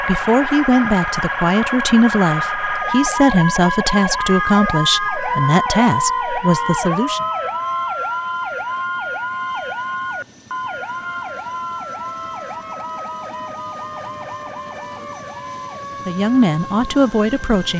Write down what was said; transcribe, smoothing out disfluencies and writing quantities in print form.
Before he went back to the quiet routine of life, he set himself a task to accomplish, and that task was the solution. A young man ought to avoid approaching